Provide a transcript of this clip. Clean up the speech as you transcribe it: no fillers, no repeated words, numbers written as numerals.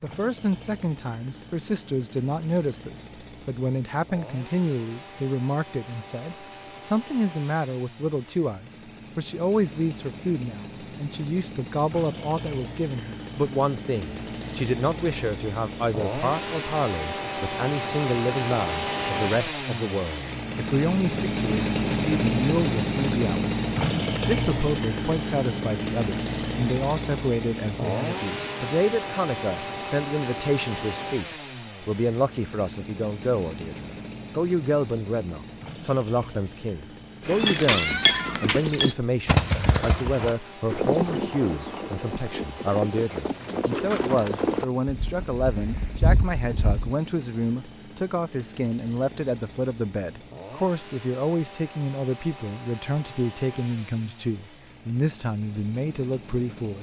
The first and second times, her sisters did not notice this, but when it happened continually, they remarked it and said, "Something is the matter with little Two Eyes, for she always leaves her food now, and she used to gobble up all that was given her." But one thing, she did not wish her to have either part or parley with any single living man of the rest of the world. "If we only stick to it, the season mule will soon be out." This proposal quite satisfied the others, and they all separated as they had agreed. "The day that Connachar sent an invitation to his feast will be unlucky for us if we don't go, O Deirdre. Go you Gelban Grednach, son of Lochnan's king. Go you down and bring me information as to whether her former hue and complexion are on Deirdre." And so it was, for when it struck 11, Jack my Hedgehog went to his room, took off his skin and left it at the foot of the bed. Of course, if you're always taking in other people, your turn to be taken in comes too, and this time you've been made to look pretty foolish.